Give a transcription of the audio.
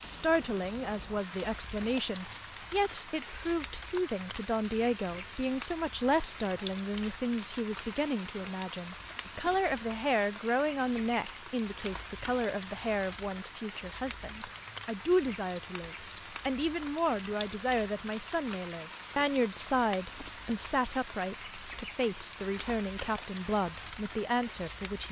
Startling as was the explanation, yet it proved soothing to Don Diego, being so much less startling than the things he was beginning to imagine. The color of the hair growing on the neck indicates the color of the hair of one's future husband. I do desire to live, and even more do I desire that my son may live. The Spaniard sighed and sat upright to face the returning Captain Blood with the answer for which he